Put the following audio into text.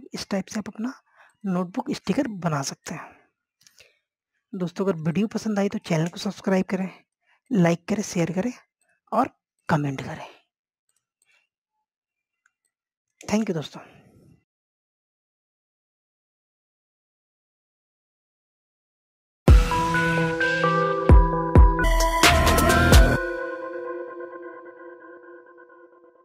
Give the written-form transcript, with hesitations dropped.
इस टाइप से आप अपना नोटबुक स्टिकर बना सकते हैं। दोस्तों अगर वीडियो पसंद आई तो चैनल को सब्सक्राइब करें, लाइक करें, शेयर करें और कमेंट करें। थैंक यू दोस्तों।